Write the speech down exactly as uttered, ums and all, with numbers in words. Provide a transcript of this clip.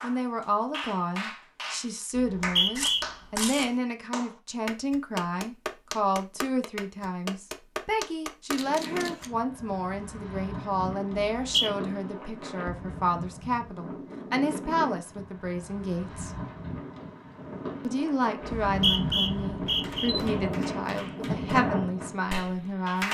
When they were all gone, she stood a moment, and then, in a kind of chanting cry, called two or three times, "Becky!" She led her once more into the great hall, and there showed her the picture of her father's capital, and his palace with the brazen gates. "Would you like to ride my pony?" repeated the child, with a heavenly smile in her eyes.